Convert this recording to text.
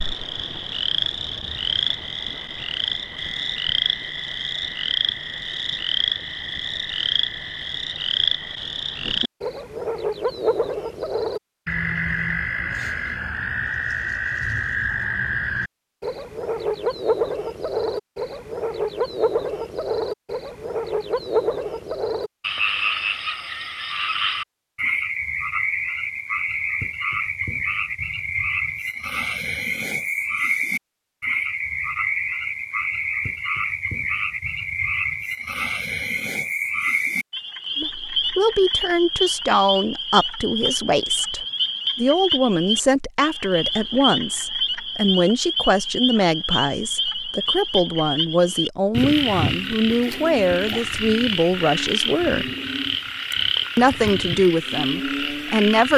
will be turned to stone up to his waist." The old woman sent after it at once, and when she questioned the magpies, the crippled one was the only one who knew where the 3 bulrushes were. "Nothing to do with them, and never